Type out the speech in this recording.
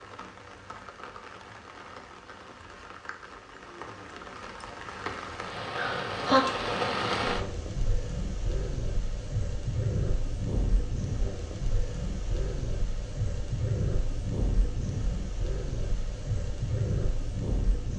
(no speech)